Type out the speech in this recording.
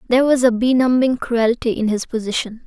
There was a benumbing cruelty in his position.